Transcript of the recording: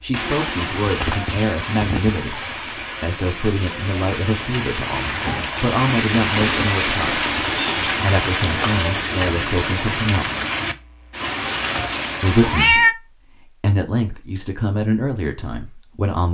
She spoke these words with an air of magnanimity, as though putting it in the light of a favour to Almah, but Almah did not make any reply, and after some silence Laila spoke of something else. They would meet, and at length used to come at an earlier time, when Almah